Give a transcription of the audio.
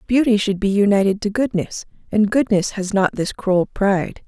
Beauty should be united to goodness, and goodness has not this cruel pride.